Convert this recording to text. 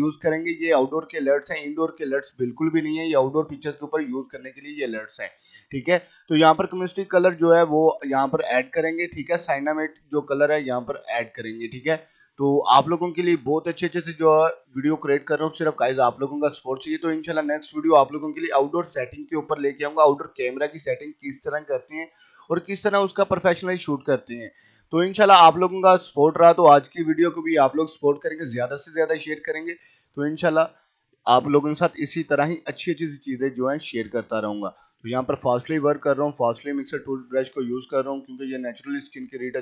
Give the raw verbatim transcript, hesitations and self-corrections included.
Use करेंगे। ये outdoor के अलर्ट्स हैं, इंडोर के अलर्ट्स बिल्कुल भी नहीं है, ये आउटडोर पिक्चर्स के ऊपर यूज करने के लिए ये अलर्ट्स हैं, ठीक है। तो यहाँ पर केमिस्ट्री कलर जो है वो यहाँ पर ऐड करेंगे, ठीक है। साइनामेट जो कलर है यहाँ पर ऐड करेंगे, ठीक है। तो आप लोगों के लिए बहुत अच्छे अच्छे से जो वीडियो क्रिएट कर रहा हूँ, सिर्फ गाइस आप लोगों का सपोर्ट चाहिए। तो इंशाल्लाह नेक्स्ट वीडियो आप लोगों के लिए आउटडोर सेटिंग के ऊपर लेके आऊंगा, आउटडोर कैमरा की सेटिंग किस तरह करते हैं और किस तरह उसका प्रोफेशनली शूट करते हैं। तो इंशाल्लाह आप लोगों का सपोर्ट रहा तो आज की वीडियो को भी आप लोग सपोर्ट करेंगे, ज्यादा से ज्यादा शेयर करेंगे। तो इंशाल्लाह आप लोगों के साथ इसी तरह ही अच्छी अच्छी चीजें जो है शेयर करता रहूंगा। तो यहाँ पर फास्टली वर्क कर रहा हूँ, फास्टली मिक्सर टूल ब्रश को यूज कर रहा हूँ क्योंकि ये नेचुरली स्किन के रीड